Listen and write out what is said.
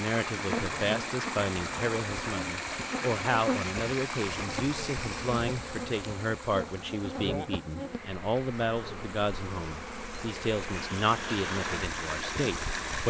narrative of Hephaestus finding Hera his mother, or how, on another occasion, Zeus sent him flying for taking her part when she was being beaten, and all the battles of the gods in Homer. These tales must not be admitted into our state.